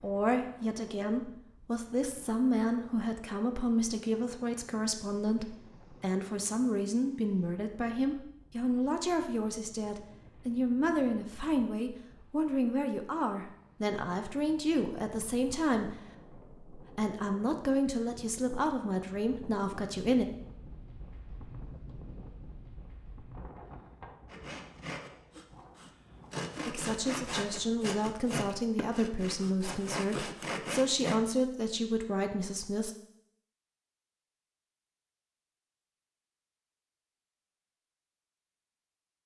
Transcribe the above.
Or, yet again, was this some man who had come upon Mr. Gilverthwaite's correspondent and for some reason been murdered by him? Young lodger of yours is dead, and your mother in a fine way, wondering where you are. Then I've dreamed you at the same time, and I'm not going to let you slip out of my dream now I've got you in it. Make such a suggestion without consulting the other person most concerned, so she answered that she would write Mrs. Smith